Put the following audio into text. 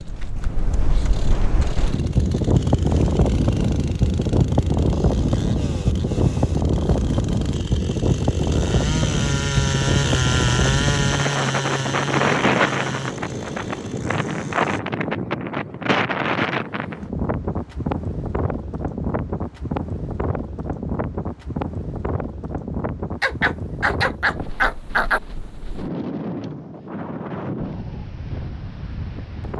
(no speech)